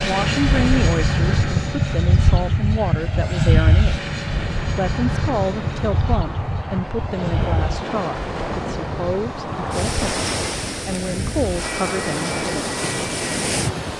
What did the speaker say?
Wash and drain the oysters and put them in salt and water that was there in it. Let them scald till plump, and put them in a glass jar with some cloves and whole pepper, and when cold, cover them with it.